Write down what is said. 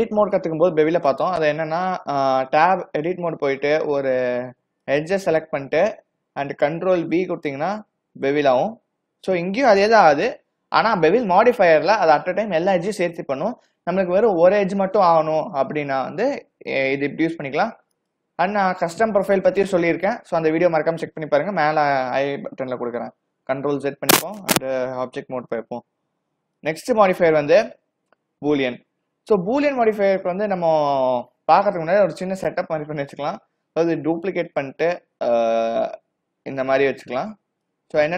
Edit mode கற்றுக்கும்போது பெவியில் பார்த்தோம். அது என்னென்னா டேப் எடிட் மோட் போயிட்டு ஒரு எட்ஜை செலக்ட் பண்ணிட்டு அண்ட் கண்ட்ரோல் B கொடுத்தீங்கன்னா பெவில் ஆகும். ஸோ இங்கேயும் அதே தான் ஆகுது. ஆனால் பெவில் மாடிஃபயரில் அது அட் அ டைம் எல்லா எட்ஜையும் சேர்த்து பண்ணும். நம்மளுக்கு வெறும் ஒரு எட்ஜ் மட்டும் ஆகணும் அப்படின்னா வந்து இது இப்படி யூஸ் பண்ணிக்கலாம். அண்ட் நான் கஸ்டம் ப்ரொஃபைல் பற்றியும் சொல்லியிருக்கேன். ஸோ அந்த வீடியோ மறக்காமல் செக் பண்ணி பாருங்கள். மேலே ஐ பட்டனில் கொடுக்குறேன். கண்ட்ரோல் Z பண்ணிப்போம் and object mode போய்ப்போம். Next modifier வந்து பூலியன். ஸோ பூலியன் மாடிஃபயருக்கு வந்து நம்ம பார்க்கறதுக்கு முன்னாடி ஒரு சின்ன செட்டப் மாதிரி பண்ணி வச்சுக்கலாம். அதாவது டூப்ளிகேட் பண்ணிட்டு இந்த மாதிரி வச்சுக்கலாம். ஸோ என்ன